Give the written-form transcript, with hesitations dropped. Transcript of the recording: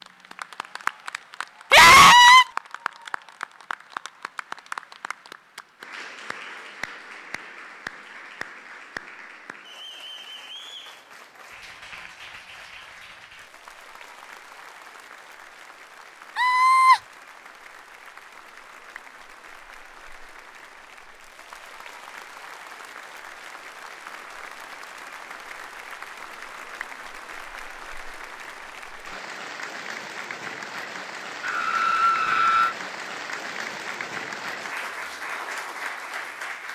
(no speech)